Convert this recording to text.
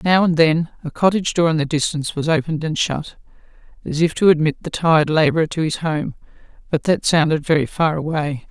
Now and then a cottage door in the distance was opened and shut, as if to admit the tired labourer to his home, but that sounded very far away.